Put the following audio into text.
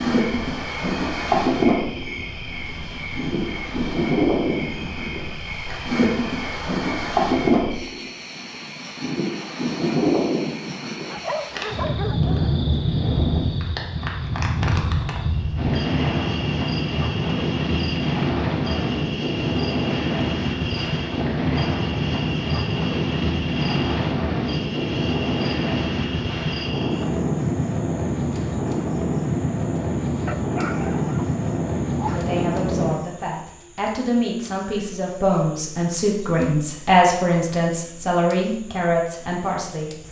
They have absorbed the fat. Add to the meat some pieces of bones and soup grains, as for instance celery, carrots, and parsley.